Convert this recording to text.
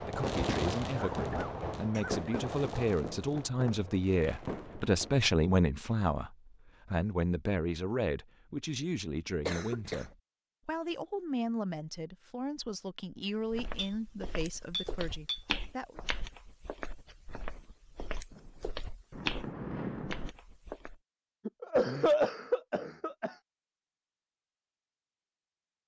The coffee tree is an evergreen and makes a beautiful appearance at all times of the year, but especially when in flower, and when the berries are red, which is usually during the winter. While the old man lamented, Florence was looking eerily in the face of the clergy.